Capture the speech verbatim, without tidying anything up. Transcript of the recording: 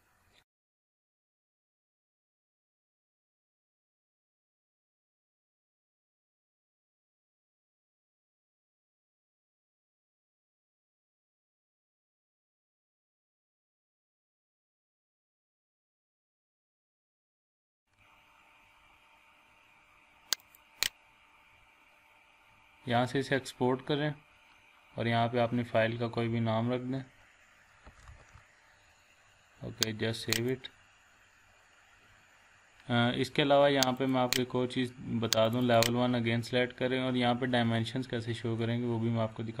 यहाँ से इसे एक्सपोर्ट करें और यहाँ पे आपने फ़ाइल का कोई भी नाम रख दें। Okay, just save it. इसके अलावा यहाँ पे मैं आपको एक और चीज़ बता दूँ, लेवल वन अगेन सेलेक्ट करें और यहाँ पे डायमेंशंस कैसे शो करेंगे वो भी मैं आपको दिखा